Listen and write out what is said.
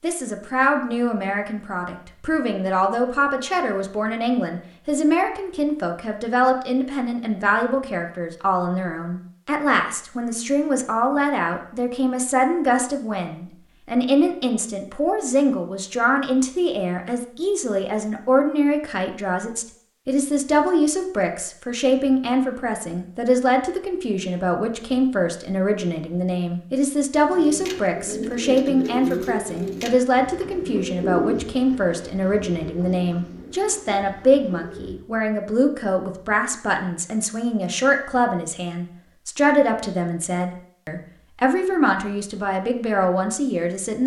This is a proud new American product, proving that although Papa Cheddar was born in England, his American kinfolk have developed independent and valuable characters all on their own. At last, when the string was all let out, there came a sudden gust of wind, and in an instant poor Zingle was drawn into the air as easily as an ordinary kite draws its. It is this double use of bricks, for shaping and for pressing, that has led to the confusion about which came first in originating the name. It is this double use of bricks, for shaping and for pressing, that has led to the confusion about which came first in originating the name. Just then a big monkey, wearing a blue coat with brass buttons and swinging a short club in his hand, strutted up to them and said, "Every Vermonter used to buy a big barrel once a year to sit in